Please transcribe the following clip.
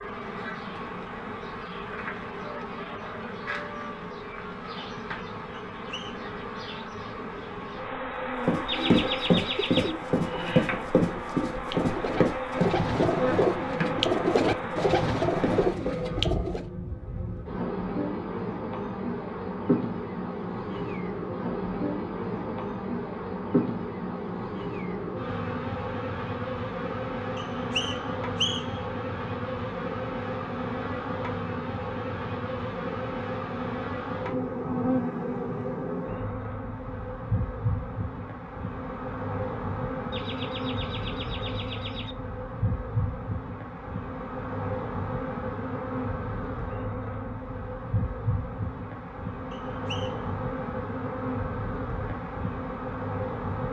(no speech)